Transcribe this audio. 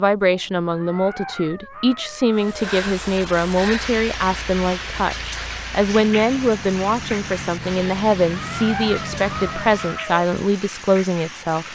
vibration among the multitude, each seeming to give his neighbor a momentary aspen-like touch, as when men who have been watching for something in the heavens see the expected presence silently disclosing itself.